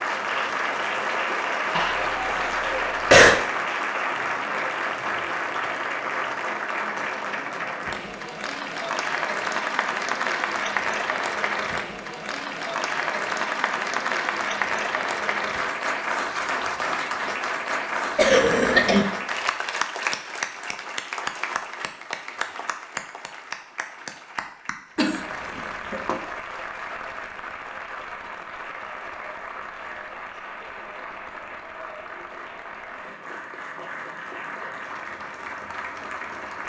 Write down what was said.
(no speech)